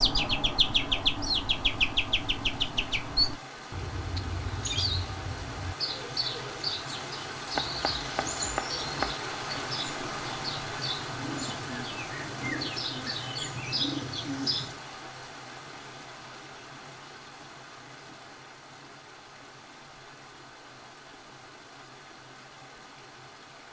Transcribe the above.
(no speech)